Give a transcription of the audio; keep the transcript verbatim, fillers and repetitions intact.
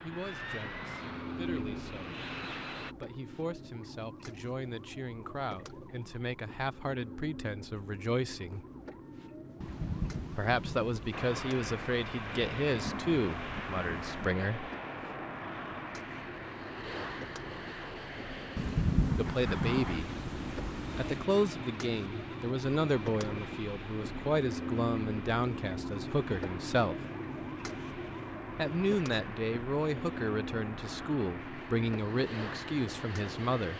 He was jealous, bitterly so, but he forced himself to join the cheering crowd and to make a half-hearted pretense of rejoicing. "Perhaps that was because he was afraid he'd get his, too," muttered Springer. "To play the baby." At the close of the game, there was another boy on the field who was quite as glum and downcast as Hooker himself. At noon that day Roy Hooker returned to school, bringing a written excuse from his mother.